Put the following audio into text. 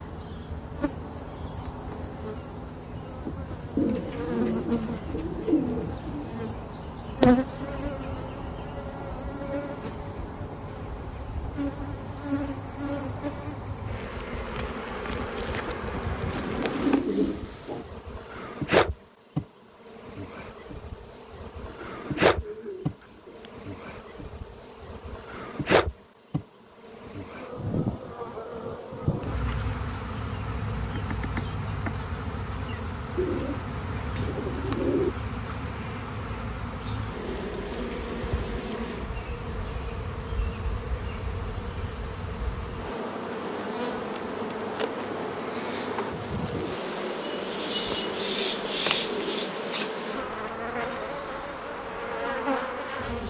(no speech)